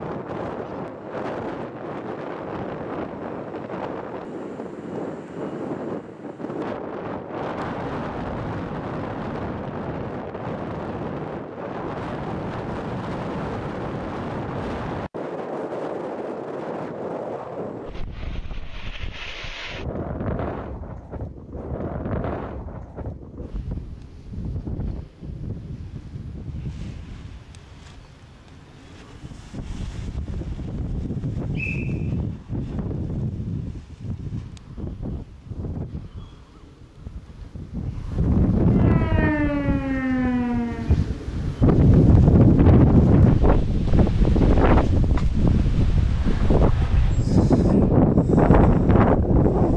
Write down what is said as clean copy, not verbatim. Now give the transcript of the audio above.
(no speech)